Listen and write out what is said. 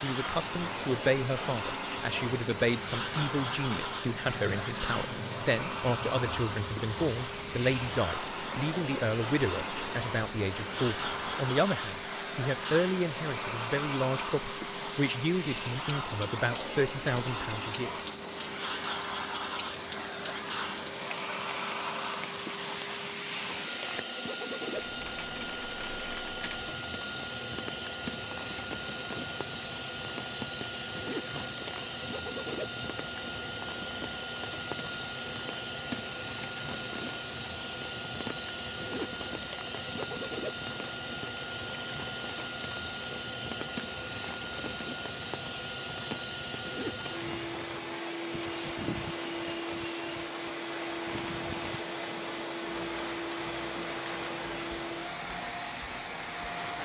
She was accustomed to obey her father, as she would have obeyed some evil genius who had her in his power. Then, after other children had been born, the lady died, leaving the Earl a widower at about the age of 40. On the other hand, he had early inherited a very large property, which yielded him an income of about £30,000 a year.